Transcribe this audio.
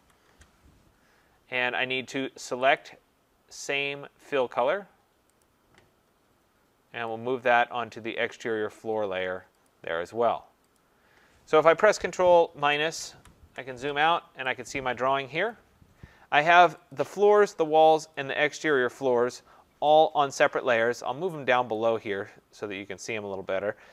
And I need to select same fill color. And we'll move that onto the exterior floor layer there as well. So if I press Control minus, I can zoom out and I can see my drawing here. I have the floors, the walls, and the exterior floors all on separate layers. I'll move them down below here so that you can see them a little better.